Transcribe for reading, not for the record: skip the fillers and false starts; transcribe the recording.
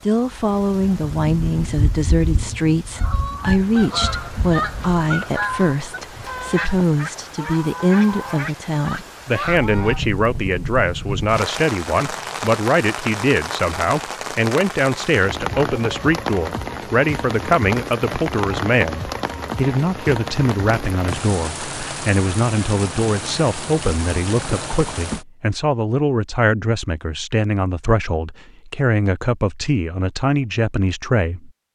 Still following the windings of the deserted streets, I reached what I, at first, supposed to be the end of the town. The hand in which he wrote the address was not a steady one, but write it he did somehow, and went downstairs to open the street door, ready for the coming of the poulterer's man. He did not hear the timid rapping on his door, and it was not until the door itself opened that he looked up quickly and saw the little retired dressmaker standing on the threshold, carrying a cup of tea on a tiny Japanese tray.